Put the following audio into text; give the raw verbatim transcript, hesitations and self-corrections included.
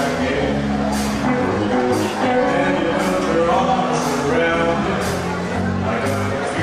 (no speech)